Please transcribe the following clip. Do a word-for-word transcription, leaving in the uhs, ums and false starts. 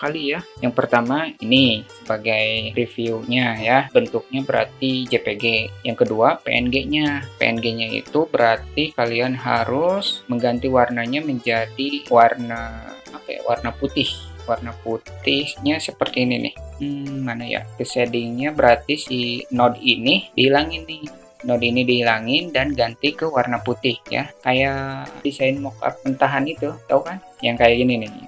kali ya. Yang pertama ini sebagai reviewnya ya, bentuknya berarti J P G. Yang kedua P N G-nya. P N G-nya itu berarti kalian harus mengganti warnanya menjadi warna apa ya? Warna putih. Warna putihnya seperti ini nih. Hmm, mana ya? Ke shadingnya berarti si node ini dihilangin nih. Node ini dihilangin dan ganti ke warna putih ya. Kayak desain mockup mentahan itu, tahu kan? Yang kayak gini nih.